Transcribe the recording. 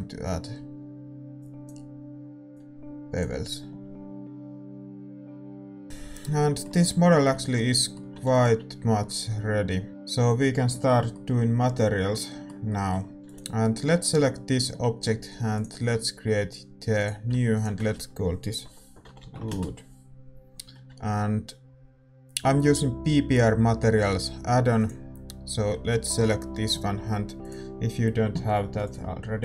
to add bevels. And this model actually is quite much ready. So we can start doing materials now. And let's select this object and let's create the new, and let's call this wood. And I'm using PBR materials add-on. So let's select this one, and if you don't have that already,